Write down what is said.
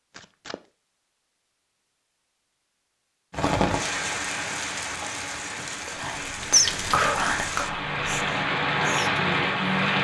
Chronicles.